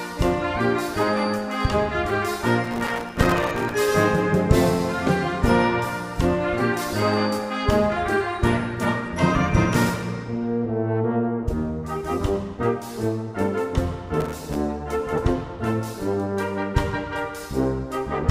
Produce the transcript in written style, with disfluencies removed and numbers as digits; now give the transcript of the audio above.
(no speech)